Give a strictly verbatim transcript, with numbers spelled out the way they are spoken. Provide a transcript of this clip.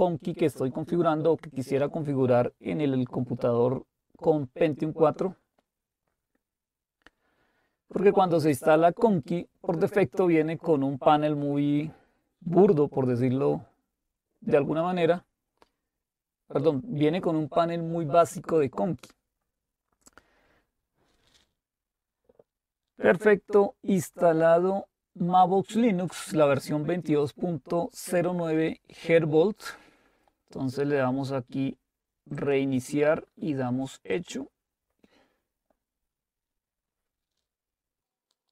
Punky que estoy configurando o que quisiera configurar en el, el computador con Pentium cuatro. Porque cuando se instala Conky, por defecto viene con un panel muy burdo, por decirlo de alguna manera. Perdón, viene con un panel muy básico de Conky. Perfecto, instalado Mavox Linux, la versión veintidós punto cero nueve Herbolt. Entonces le damos aquí reiniciar y damos hecho.